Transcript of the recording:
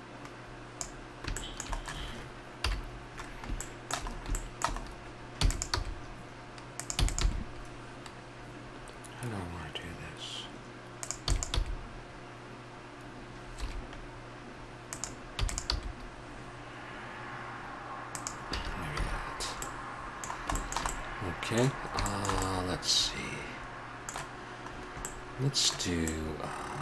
I don't want to do this. Maybe not. Okay, let's see. Let's do